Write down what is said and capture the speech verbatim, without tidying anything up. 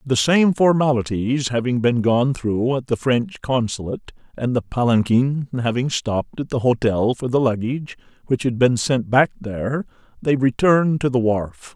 The same formalities having been gone through at the French consulate, and the palanquin having stopped at the hotel for the luggage, which had been sent back there, they returned to the wharf.